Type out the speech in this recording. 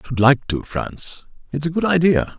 would like to, Franz. It's a good idea.